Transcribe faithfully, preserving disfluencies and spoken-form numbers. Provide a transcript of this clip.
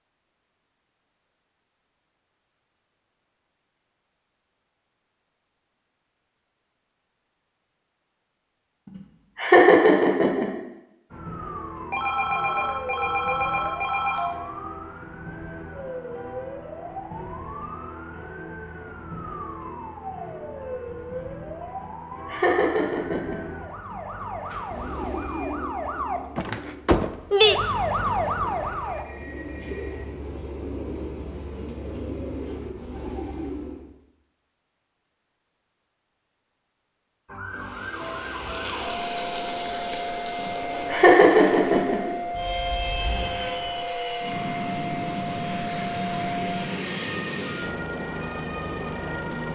Vite!